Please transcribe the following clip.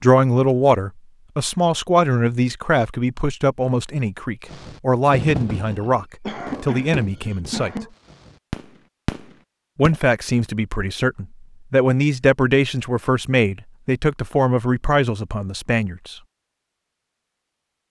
Drawing little water, a small squadron of these craft could be pushed up almost any creek, or lie hidden behind a rock, till the enemy came in sight. One fact seems to be pretty certain, that when these depredations were first made, they took the form of reprisals upon the Spaniards.